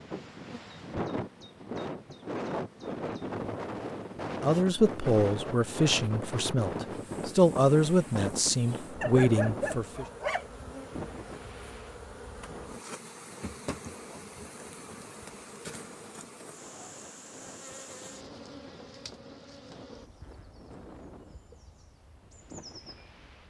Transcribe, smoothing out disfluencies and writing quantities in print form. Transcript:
Others with poles were fishing for smelt. Still others with nets seemed waiting for fish.